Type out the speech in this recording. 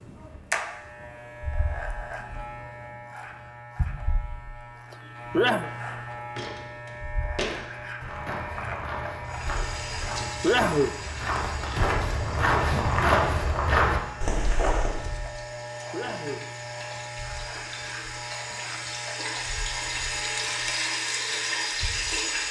(no speech)